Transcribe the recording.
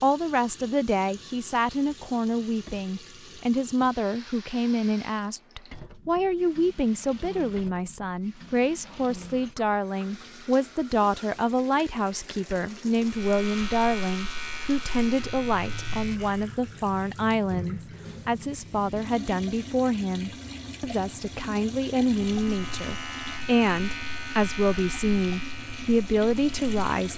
All the rest of the day he sat in a corner weeping, and his mother, who came in and asked, "Why are you weeping so bitterly, my son?" Grace Horsley Darling was the daughter of a lighthouse keeper named William Darling, who tended a light on one of the Farne Islands, as his father had done before him. He possessed a kindly and winning nature, and, as will be seen, the ability to rise